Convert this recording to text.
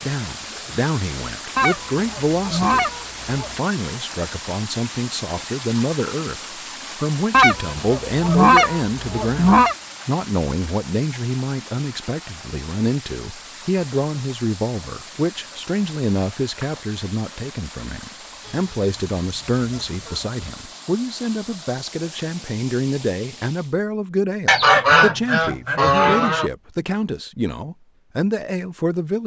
Down he went with great velocity, and finally struck upon something softer than Mother Earth, from which he tumbled end over end to the ground. Not knowing what danger he might unexpectedly run into, he had drawn his revolver, which, strangely enough, his captors had not taken from him, and placed it on the stern seat beside him. "Will you send up a basket of champagne during the day, and a barrel of good ale? The champy for her ladyship, the countess, you know, and the ale for the village